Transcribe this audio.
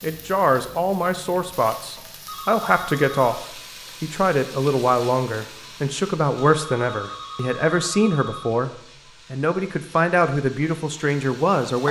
It jars all my sore spots. I'll have to get off. He tried it a little while longer, and shook about worse than ever. He had ever seen her before, and nobody could find out who the beautiful stranger was or where